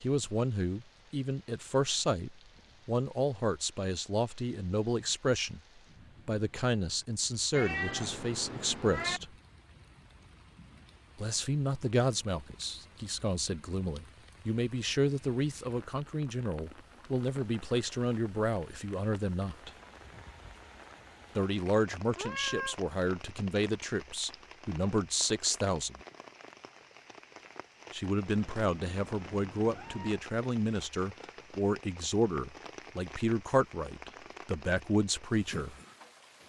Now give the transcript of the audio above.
He was one who, even at first sight, won all hearts by his lofty and noble expression, by the kindness and sincerity which his face expressed. "Blaspheme not the gods, Malchus," Giscon said gloomily. "You may be sure that the wreath of a conquering general will never be placed around your brow if you honor them not." 30 large merchant ships were hired to convey the troops, who numbered 6,000. She would have been proud to have her boy grow up to be a traveling minister or exhorter, like Peter Cartwright, the backwoods preacher.